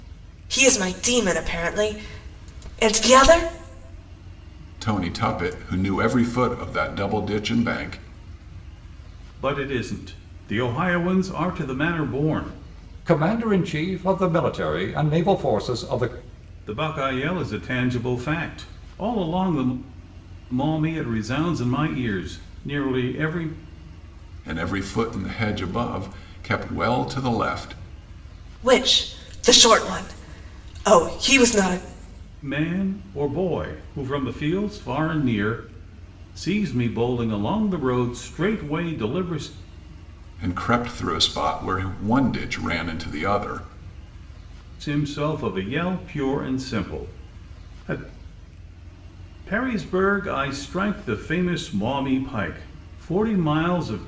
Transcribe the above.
He is my demon, apparently. And the other? Tony Tuppett, who knew every foot of that double ditch and bank. But it isn't. The Ohioans are to the manor born. Commander-in-Chief of the military and naval forces of the... The Buckeye Yell is a tangible fact. All along the Maumee it resounds in my ears. Nearly every... And every foot in the hedge above kept well to the left. Which? The short one. Oh, he was not a... man or boy who from the fields far and near sees me bowling along the road straightway delivers... and crept through a spot where one ditch ran into the other. Himself of a yell pure and simple. At Perrysburg I strike the famous Maumee Pike, 40 miles of